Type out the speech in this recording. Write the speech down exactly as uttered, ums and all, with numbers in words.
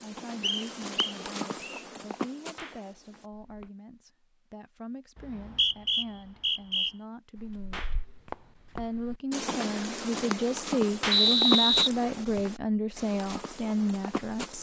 I tried to move him from the house, but he had the best of all arguments, that from experience at hand and was not to be moved; and looking astern, we could just see the little hermaphrodite brig under sail, standing after us.